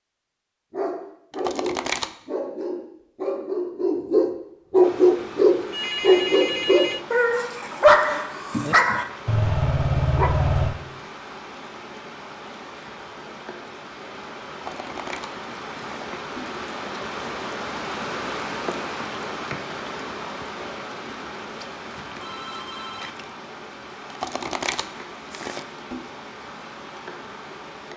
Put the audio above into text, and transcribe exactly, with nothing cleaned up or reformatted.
(no speech)